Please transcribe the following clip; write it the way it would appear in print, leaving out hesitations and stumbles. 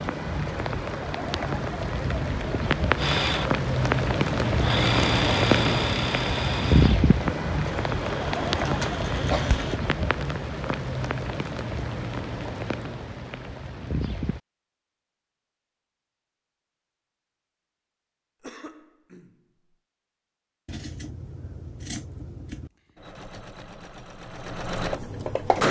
(no speech)